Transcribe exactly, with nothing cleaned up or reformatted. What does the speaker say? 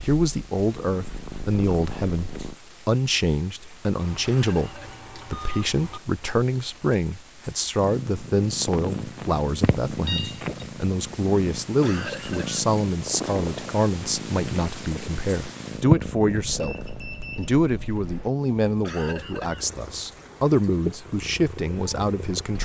Here was the old earth and the old heaven, unchanged and unchangeable. The patient, returning spring had starred the thin soil flowers of Bethlehem, and those glorious lilies to which Solomon's scarlet garments might not be compared. Do it for yourself, and do it if you are the only man in the world who acts thus. Other moods whose shifting was out of his control